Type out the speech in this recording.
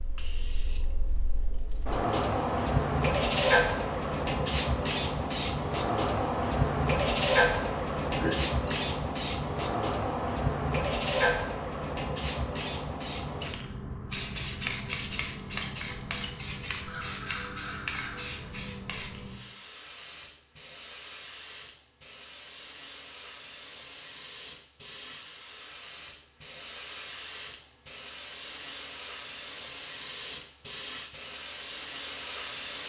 (no speech)